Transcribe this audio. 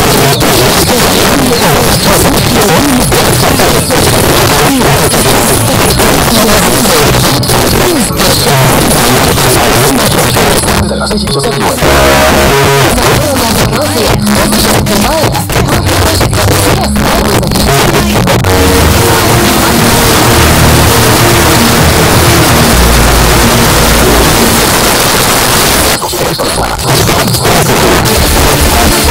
(no speech)